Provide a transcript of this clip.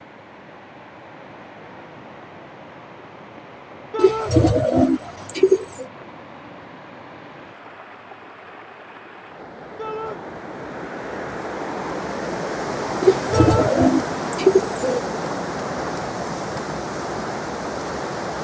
(no speech)